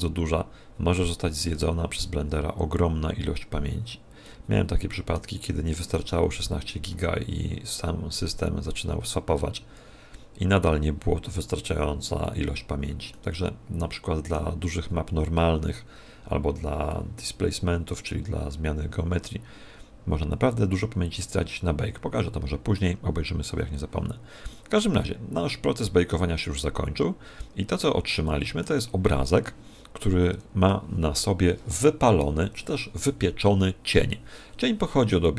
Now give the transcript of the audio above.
za duża, może zostać zjedzona przez blendera ogromna ilość pamięci. Miałem takie przypadki, kiedy nie wystarczało 16 giga i sam system zaczynał swapować i nadal nie było to wystarczająca ilość pamięci. Także na przykład dla dużych map normalnych albo dla displacementów, czyli dla zmiany geometrii, można naprawdę dużo pamięci stracić na bake. Pokażę to może później, obejrzymy sobie, jak nie zapomnę. W każdym razie, nasz proces bake'owania się już zakończył i to, co otrzymaliśmy, to jest obrazek, który ma na sobie wypalony, czy też wypieczony cień. Cień pochodzi od